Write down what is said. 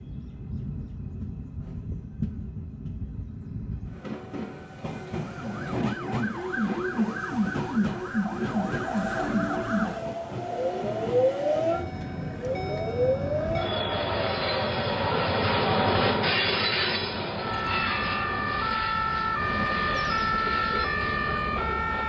(no speech)